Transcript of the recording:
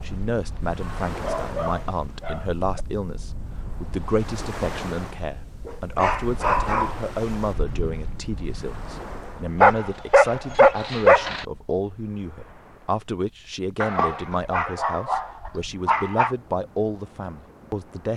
She nursed Madame Frankenstein, my aunt, in her last illness, with the greatest affection and care, and afterwards attended her own mother during a tedious illness, in a manner that excited the admiration of all who knew her. After which she again lived in my uncle's house, where she was beloved by all the family. It was the death